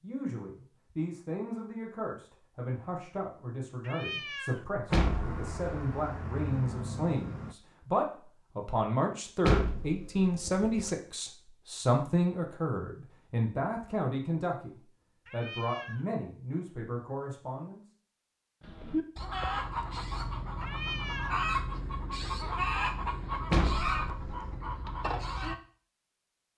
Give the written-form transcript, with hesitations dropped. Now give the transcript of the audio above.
Usually, these things of the accursed have been hushed up or disregarded, suppressed with the 7 black rains of slayings. But upon March 3rd, 1876, something occurred in Bath County, Kentucky, that brought many newspaper correspondents.